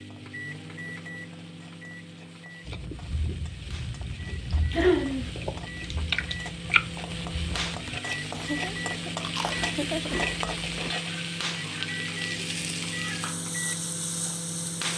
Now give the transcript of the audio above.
(no speech)